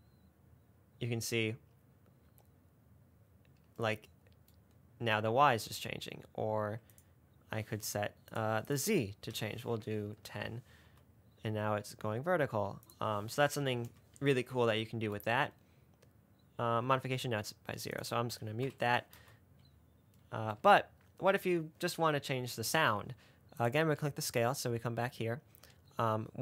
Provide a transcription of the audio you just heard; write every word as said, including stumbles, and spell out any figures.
you can see like now the Y is just changing, or I could set uh, the Z to change. We'll do ten, and now it's going vertical. Um, so that's something really cool that you can do with that. Uh, modification, now it's by zero, so I'm just going to mute that. Uh, but what if you just want to change the sound? Uh, again, we click the scale, so we come back here. Um,